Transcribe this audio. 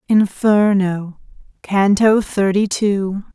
Inferno, Canto 32.